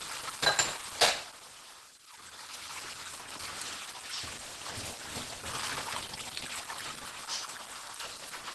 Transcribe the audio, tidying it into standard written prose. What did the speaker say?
(no speech)